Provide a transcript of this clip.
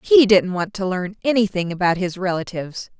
He didn't want to learn anything about his relatives.